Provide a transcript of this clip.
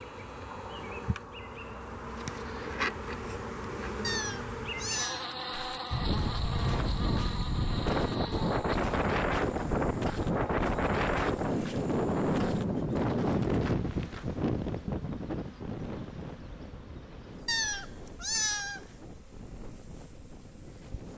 (no speech)